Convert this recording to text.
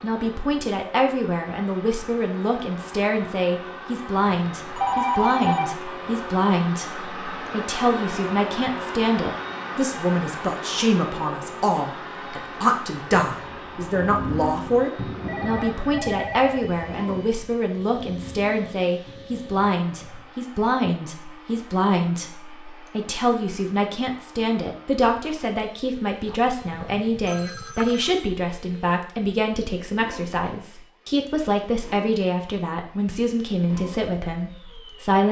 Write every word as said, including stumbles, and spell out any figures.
and I'll be pointed at everywhere, and they'll whisper and look and stare and say, "He's blind, he's blind, he's blind." I tell you, Susan, I can't stand it. This woman has brought shame upon us all, and ought to die. Is there not law for it? And I'll be pointed at everywhere, and they'll whisper and look and stare and say, "He's blind, he's blind, he's blind." I tell you, Susan, I can't stand it. The doctor said that Keith might be dressed now any day, that he should be dressed in fact, and began to take some exercise. Keith was like this every day after that, when Susan came in to sit with him. Silent